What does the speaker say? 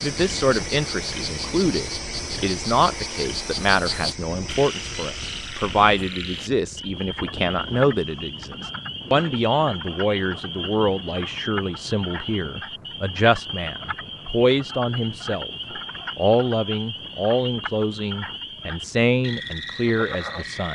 With this sort of interest is included, it is not the case that matter has no importance for us, provided it exists even if we cannot know that it exists. One beyond the warriors of the world lies surely symboled here, a just man, poised on himself, all-loving, all-enclosing, and sane and clear as the sun.